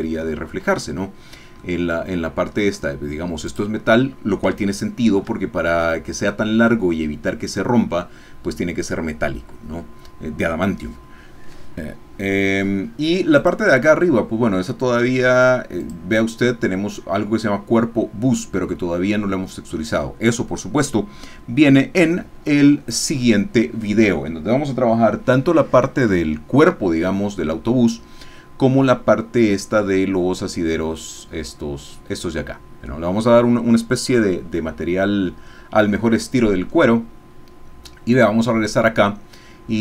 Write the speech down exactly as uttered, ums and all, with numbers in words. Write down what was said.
de reflejarse, ¿no? En la, en la parte esta, digamos, esto es metal, lo cual tiene sentido porque para que sea tan largo y evitar que se rompa, pues tiene que ser metálico, ¿no? Eh, de adamantium. Eh, eh, y la parte de acá arriba, pues bueno, esa todavía, eh, vea usted, tenemos algo que se llama cuerpo bus, pero que todavía no lo hemos texturizado. Eso, por supuesto, viene en el siguiente video, en donde vamos a trabajar tanto la parte del cuerpo, digamos, del autobús, como la parte esta de los asideros estos, estos de acá. Bueno, le vamos a dar una, una especie de, de material al mejor estilo del cuero. Y vamos a regresar acá